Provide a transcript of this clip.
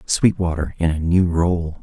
Sweetwater in a new role.